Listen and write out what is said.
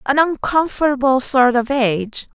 an uncomfortable sort of age.